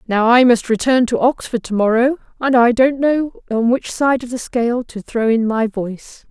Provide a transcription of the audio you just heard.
Now I must return to Oxford tomorrow, and I don't know on which side of the scale to throw in my voice.